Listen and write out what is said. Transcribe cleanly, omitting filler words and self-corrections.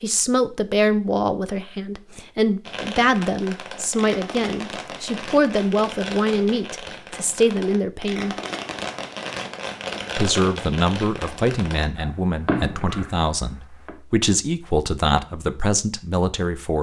She smote the barren wall with her hand, and bade them smite again. She poured them wealth of wine and meat, to stay them in their pain. Preserve the number of fighting men and women at 20,000, which is equal to that of the present military force.